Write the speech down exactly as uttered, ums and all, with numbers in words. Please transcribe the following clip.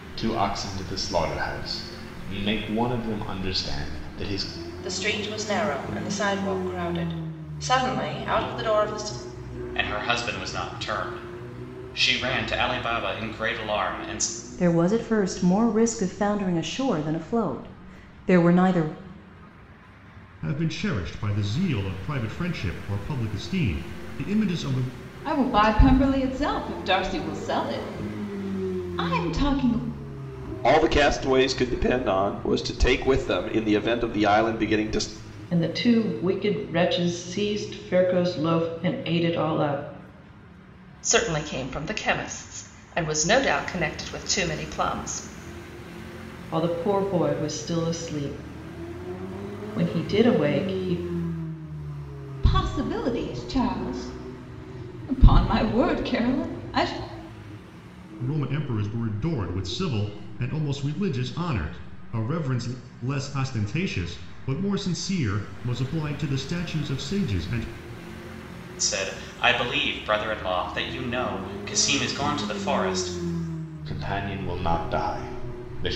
Two oxen to the slaughterhouse. Make one of them understand that his... The street was narrow and the sidewalk crowded. Suddenly, out of the door of the... And her husband was not returned. She ran to Ali Baba in great alarm and... There was at first more risk of foundering ashore than afloat. There were neither... have been cherished by the zeal of private friendship or public esteem. The images of the... I will buy Pemberley itself if Darcy will sell it. I am talking... All the castaways could depend on was to take with them in the event of the island beginning to... And the two wicked wretches seized Ferko's loaf and ate it all up. Certainly came from the chemist's, and was no doubt connected with too many plums. While the poor boy was still asleep. When he did awake, he... Possibilities, Charles. Upon my word, Caroline, I... The Roman emperors were adored with civil and almost religious honor. A reverence less ostentatious, but more sincere, was applied to the statues of sages and... Said, I believe, brother-in-law, that you know Cassim is gone to the forest. Companion will not die.